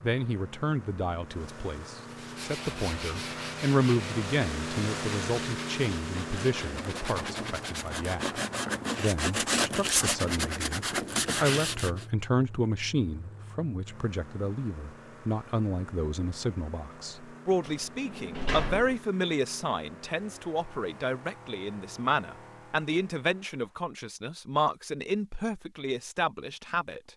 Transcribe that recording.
Then he returned the dial to its place, set the pointer, and removed it again to note the resultant change in the position of the parts affected by the act. Then, struck with a sudden idea, I left her and turned to a machine from which projected a lever, not unlike those in a signal box. Broadly speaking, a very familiar sign tends to operate directly in this manner, and the intervention of consciousness marks an imperfectly established habit.